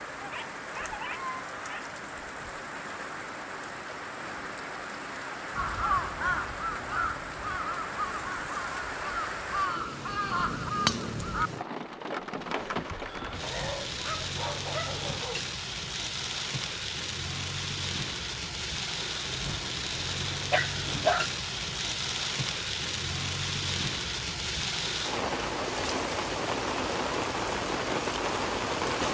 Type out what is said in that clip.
(no speech)